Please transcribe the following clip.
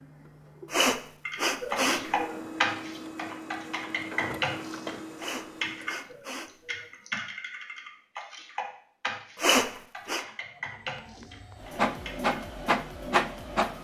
(no speech)